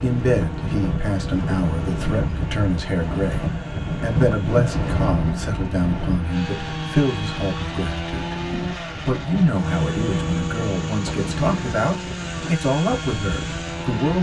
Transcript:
In bed, he passed an hour that threatened to turn his hair gray, and then a blessed calm settled down upon him that filled his heart with gratitude. But you know how it is when a girl once gets talked about. It's all up with her. The world